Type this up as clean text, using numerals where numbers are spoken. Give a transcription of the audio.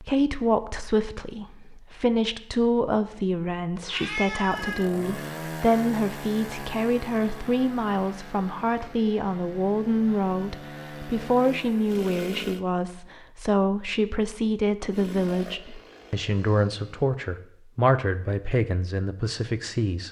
Kate walked swiftly, finished 2 of the errands she set out to do. Then her feet carried her 3 miles from Hartley on the Walden Road before she knew where she was, so she proceeded to the village. Endurance of torture, martyred by pagans in the Pacific Seas.